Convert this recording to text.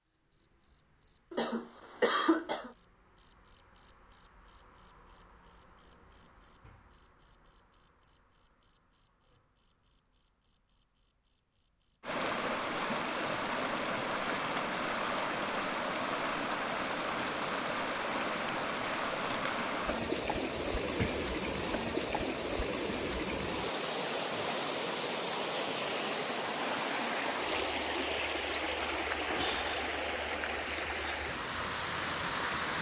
(no speech)